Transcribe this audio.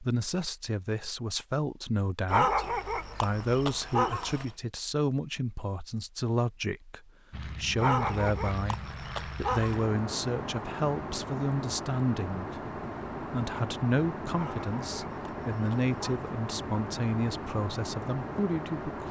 The necessity of this was felt, no doubt, by those who attributed so much importance to logic, showing thereby that they were in search of helps for the understanding, and had no confidence in the native and spontaneous process of the